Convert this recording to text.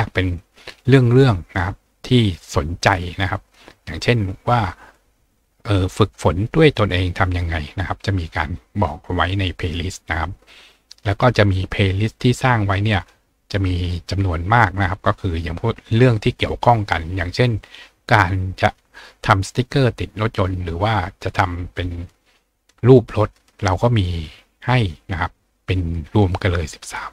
เป็นเรื่องนะครับที่สนใจนะครับอย่างเช่นว่าฝึกฝนด้วยตนเองทำยังไงนะครับจะมีการบอกไว้ใน playlist นะครับแล้วก็จะมี playlist ที่สร้างไว้เนี่ยจะมีจำนวนมากนะครับก็คืออย่างพวกเรื่องที่เกี่ยวข้องกันอย่างเช่นการจะทำสติ๊กเกอร์ติดรถยนต์หรือว่าจะทำเป็นรูปรถเราก็มีให้นะครับเป็นรวมกันเลย13